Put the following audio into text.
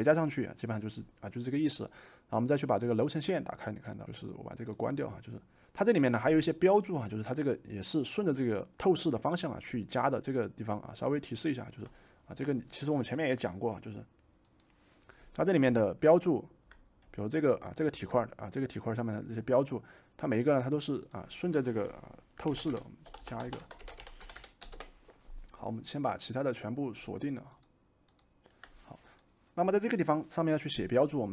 加上去，基本上就是这个意思。然后我们再去把这个楼层线打开，你看到就是我把这个关掉就是它这里面呢还有一些标注就是它这个也是顺着这个透视的方向去加的。这个地方稍微提示一下，就是这个其实我们前面也讲过，就是它这里面的标注，比如这个这个体块这个体块上面的这些标注，它每一个呢它都是顺着这个透视的。我们加一个。好，我们先把其他的全部锁定了。好，那么在这个地方上面要去写标注，我们